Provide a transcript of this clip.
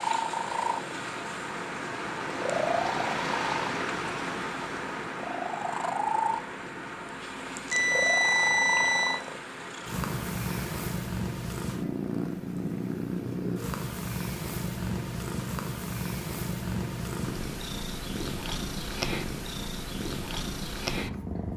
(no speech)